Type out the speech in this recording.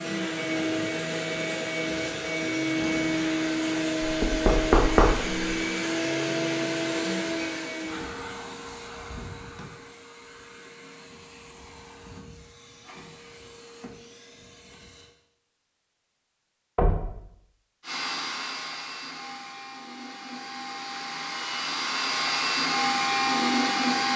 (no speech)